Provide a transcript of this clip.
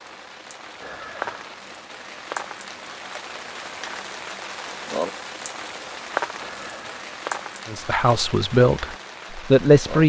As the house was built, that L'Esprit